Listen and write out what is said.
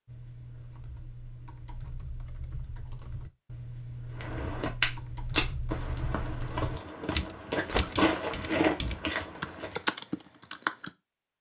(no speech)